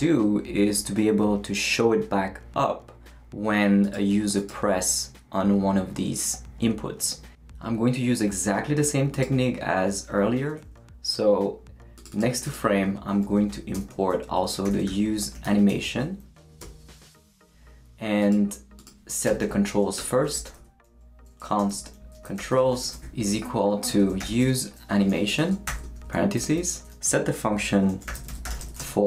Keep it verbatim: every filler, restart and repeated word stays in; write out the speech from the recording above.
do is to be able to show it back up when a user press on one of these inputs. I'm going to use exactly the same technique as earlier. So next to frame, I'm going to import also the use animation and set the controls first. Const controls is equal to use animation, parentheses, set the function for